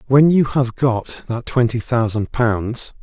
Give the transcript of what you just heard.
When you have got that £20,000,